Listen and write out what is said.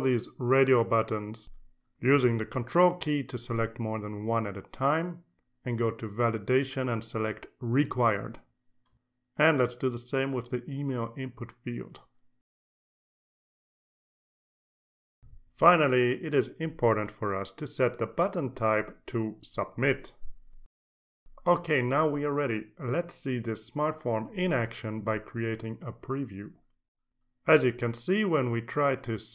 these radio buttons using the Control key to select more than one at a time, and go to Validation and select Required. And let's do the same with the email input field. Finally, it is important for us to set the button type to Submit. Okay, now we are ready. Let's see this smart form in action by creating a preview. As you can see, when we try to